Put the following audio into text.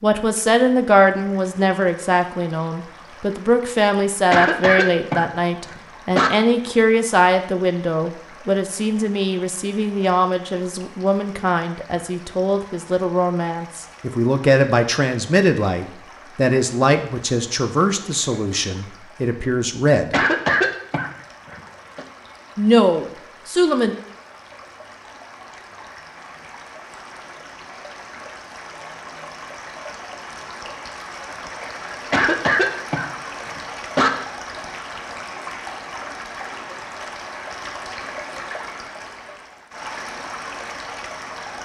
What was said in the garden was never exactly known, but the Brooke family sat up very late that night, and any curious eye at the window would have seen to me receiving the homage of his womankind as he told his little romance. If we look at it by transmitted light, that is light which has traversed the solution, it appears red. No, Suleiman.